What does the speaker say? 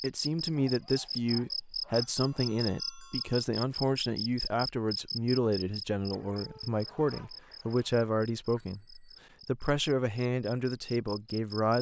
It seemed to me that this view had something in it, because the unfortunate youth afterwards mutilated his genital organs by courting, of which I have already spoken. The pressure of a hand under the table gave rise